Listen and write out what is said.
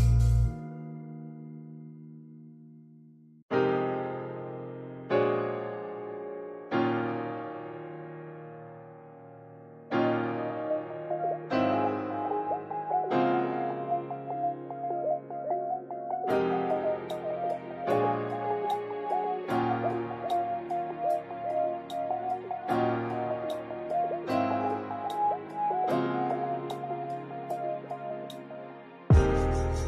(no speech)